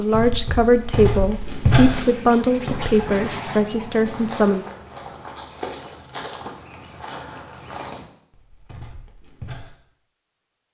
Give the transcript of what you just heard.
A large covered table, heaped with bundles of papers, registers and summonses.